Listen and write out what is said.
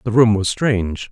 The room was strange.